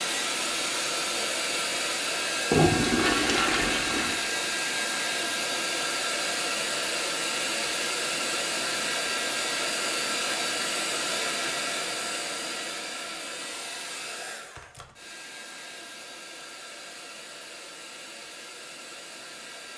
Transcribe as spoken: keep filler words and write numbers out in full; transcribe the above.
(no speech)